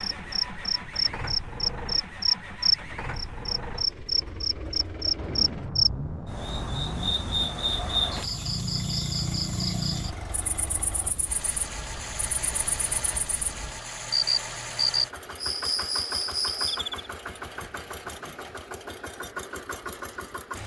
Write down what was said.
(no speech)